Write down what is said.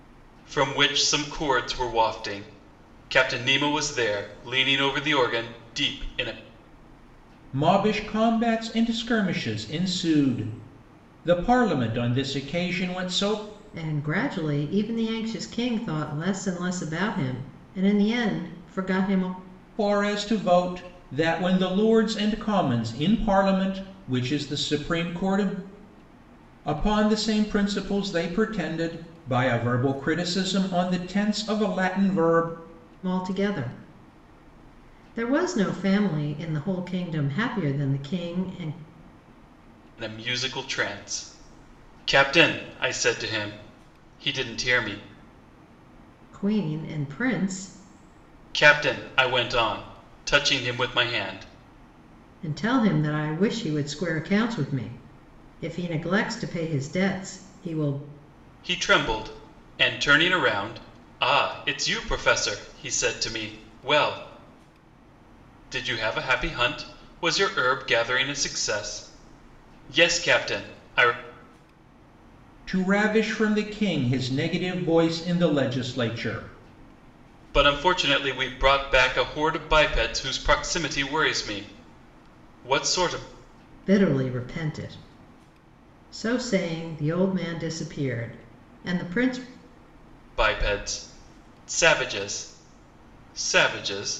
from which some chords were wafting. Captain Nemo was there, leaning over the organ, deep in it. Mobbish combats and skirmishes ensued. The Parliament on this occasion went so... And gradually, even the anxious king thought less and less about him, and in the end, forgot him far as to vote that when the Lords and Commons in Parliament, which is the Supreme Court of... upon the same principles they pretended, by a verbal criticism on the tense of a Latin verb, altogether. There was no family in the whole kingdom happier than the king and... in a musical trance. "Captain," I said to him. He didn't hear me. "Queen and prince." "Captain," I went on, touching him with my hand. "And tell him that I wish he would square accounts with me. If he neglects to pay his debts, he will..." He trembled, and turning around, "Ah, it's you, Professor," he said to me. "Well, did you have a happy hunt? Was your herb gathering a success?" "Yes, Captain," to ravish from the king his negative voice in the legislature. "But unfortunately we've brought back a horde of bipeds whose proximity worries me." "What sort of..." Bitterly repented. So saying, the old man disappeared, and the prince... Bipeds. Savages. Savages.